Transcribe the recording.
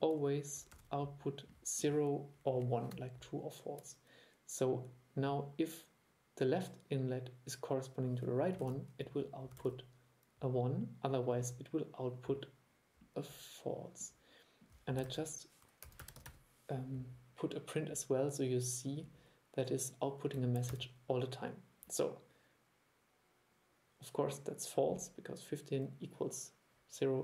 always output 0 or 1, like true or false. So now if the left inlet is corresponding to the right one, it will output a 1, otherwise it will output a false. And I just put a print as well, so you see that is outputting a message all the time. So of course that's false, because 15 equals 0